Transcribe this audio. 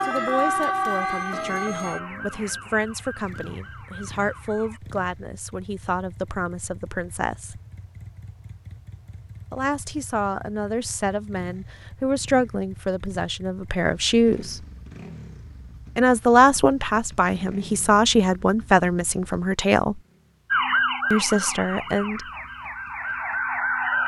So the boy set forth on his journey home, with his friends for company, his heart full of gladness when he thought of the promise of the princess. At last he saw another set of men who were struggling for the possession of a pair of shoes. And as the last one passed by him, he saw she had one feather missing from her tail. Your sister, and